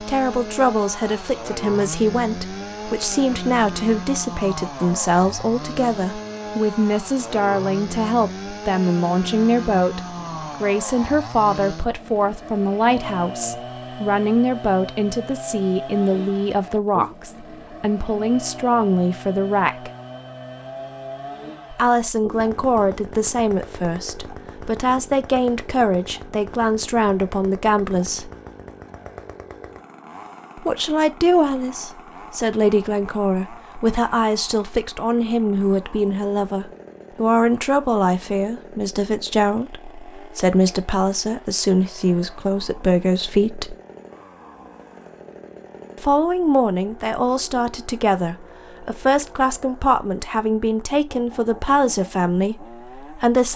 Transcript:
Terrible troubles had afflicted him as he went, which seemed now to have dissipated themselves altogether. With Mrs. Darling to help them in launching their boat, Grace and her father put forth from the lighthouse, running their boat into the sea in the lee of the rocks, and pulling strongly for the wreck. Alice and Glencora did the same at first, but as they gained courage they glanced round upon the gamblers. "What shall I do, Alice?" said Lady Glencora, with her eyes still fixed on him who had been her lover. "You are in trouble, I fear, Mr. Fitzgerald," said Mr. Palliser as soon as he was close at Burgo's feet. The following morning they all started together, a first-class compartment having been taken for the Palliser family, and the